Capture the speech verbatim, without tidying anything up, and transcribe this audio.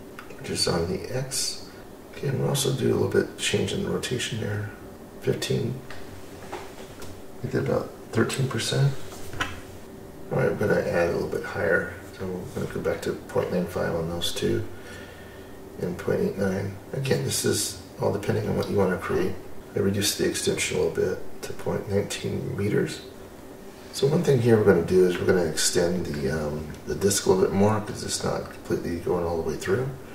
just on the X. Okay, and we'll also do a little bit change in the rotation here. fifteen. We did about thirteen percent. Alright, I'm going to add a little bit higher. So we're going to go back to zero point nine five on those two. And zero point eight nine. Again, this is all depending on what you want to create. I reduced the extension a little bit to zero point one nine meters. So one thing here we're going to do is we're going to extend the, um, the disc a little bit more because it's not completely going all the way through.